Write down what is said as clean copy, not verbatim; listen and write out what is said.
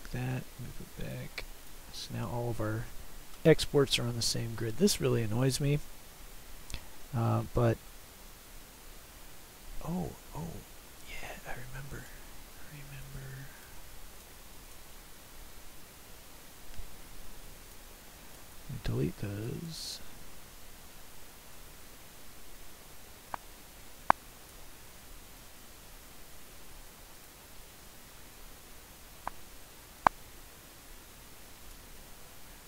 that, move it back. So now all of our exports are on the same grid. This really annoys me, but oh yeah, I remember. Delete those.